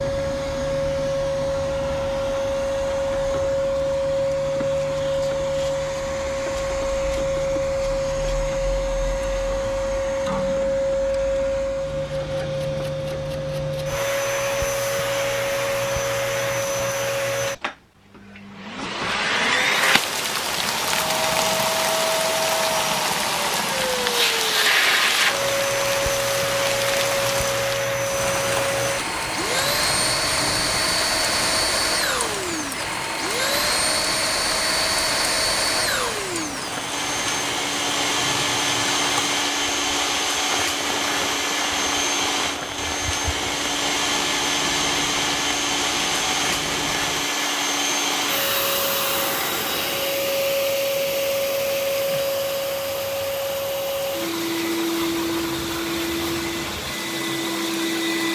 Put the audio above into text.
(no speech)